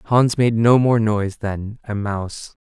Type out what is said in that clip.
Hans made no more noise than a mouse.